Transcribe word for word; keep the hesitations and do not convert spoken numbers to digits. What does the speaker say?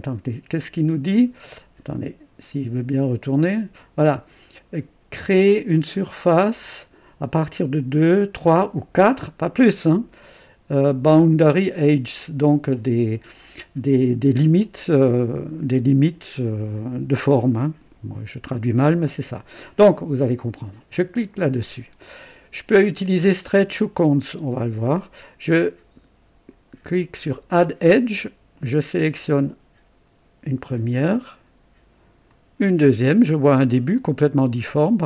Attendez, qu'est-ce qu'il nous dit? Attendez, s'il veut bien retourner. Voilà. Créer une surface à partir de deux, trois ou quatre, pas plus. Hein. Euh, boundary edges, donc des, des, des limites, euh, des limites euh, de forme. Hein. Moi, je traduis mal, mais c'est ça. Donc, vous allez comprendre. Je clique là-dessus. Je peux utiliser Stretch ou Cons, on va le voir. Je clique sur Add Edge. Je sélectionne une première, une deuxième. Je vois un début complètement difforme.